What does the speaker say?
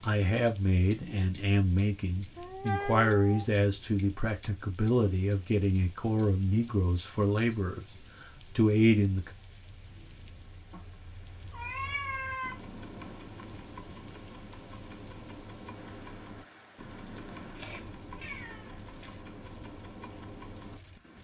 I have made and am making inquiries as to the practicability of getting a corps of Negroes for laborers to aid in the